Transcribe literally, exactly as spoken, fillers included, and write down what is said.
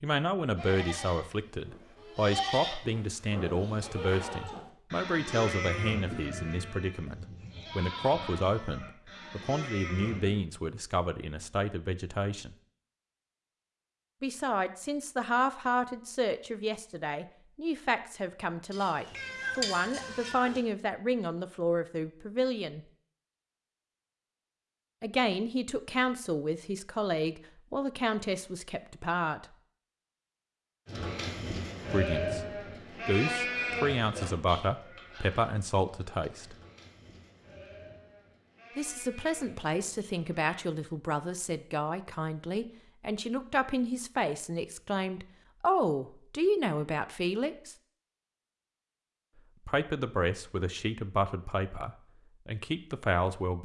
You may know when a bird is so afflicted by his crop being descended almost to bursting. Mowbray tells of a hen of his in this predicament. When the crop was opened, a quantity of new beans were discovered in a state of vegetation. Besides, since the half-hearted search of yesterday, new facts have come to light. For one, the finding of that ring on the floor of the pavilion. Again, he took counsel with his colleague while the Countess was kept apart. Ingredients: goose, three ounces of butter, pepper and salt to taste. This is a pleasant place to think about your little brother, said Guy kindly, and she looked up in his face and exclaimed, "Oh, do you know about Felix?" Paper the breast with a sheet of buttered paper and keep the fowls well